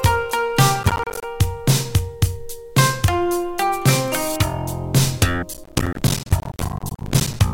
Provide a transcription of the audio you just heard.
(no speech)